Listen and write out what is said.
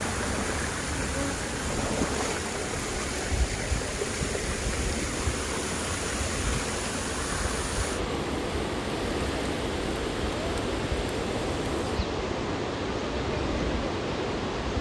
(no speech)